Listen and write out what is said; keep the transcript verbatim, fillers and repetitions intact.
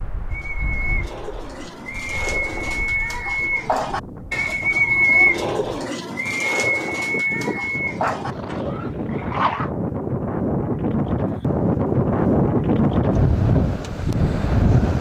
(no speech)